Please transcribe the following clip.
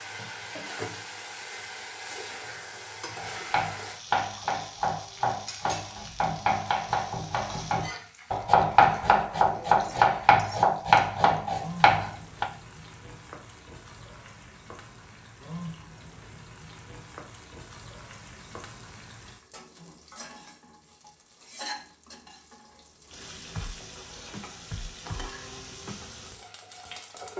(no speech)